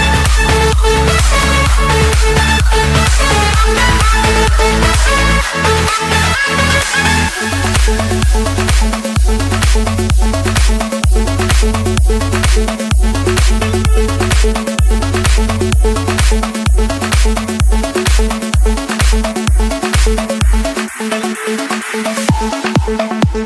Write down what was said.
(no speech)